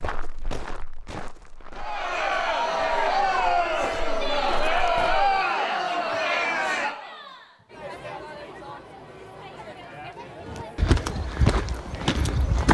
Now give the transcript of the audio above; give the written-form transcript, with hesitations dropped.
(no speech)